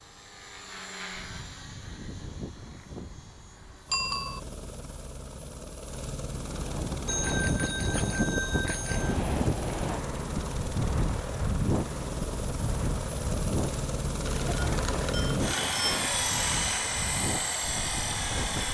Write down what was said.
(no speech)